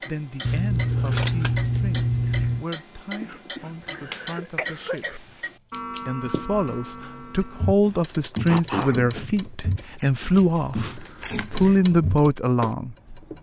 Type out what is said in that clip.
Then the ends of his strings were tied onto the front of the ship, and the swallows took hold of the strings with their feet and flew off, pulling the boat along.